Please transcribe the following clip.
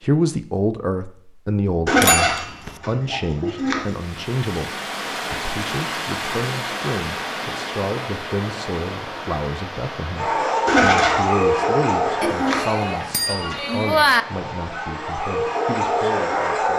Here was the old earth and the old heaven, unchanged and unchangeable, a patient, returning spring that starred the thin soil flowers of Bethlehem, and the glorious leaves like Solomon's scarlet arms might not be compared. He was